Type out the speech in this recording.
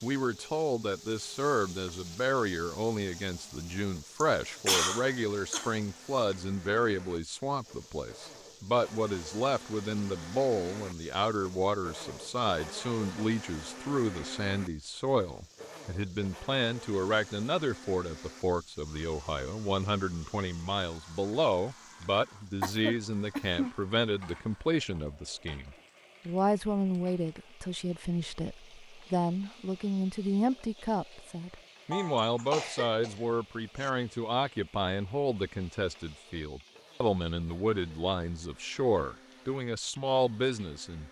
We were told that this served as a barrier only against the June fresh, for the regular spring floods invariably swamp the place. But what is left within the bowl when the outer waters subside soon bleaches through the sandy soil. It had been planned to erect another fort at the forks of the Ohio, 120 miles below, but disease in the camp prevented the completion of the scheme. The wise woman waited till she had finished it. Then, looking into the empty cup, said, Meanwhile, both sides were preparing to occupy and hold the contested field. Settlement in the wooded lines of shore, doing a small business in